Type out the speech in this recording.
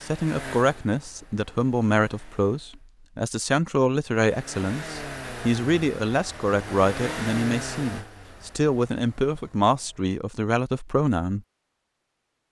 setting up correctness, that humble merit of prose, as the central literary excellence, he is really a less correct writer than he may seem, still with an imperfect mastery of the relative pronoun.